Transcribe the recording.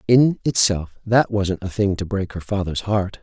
In itself, that wasn't a thing to break her father's heart.